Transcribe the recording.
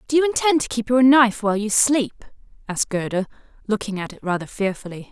Do you intend to keep your knife while you sleep? Asked Gerda, looking at it rather fearfully.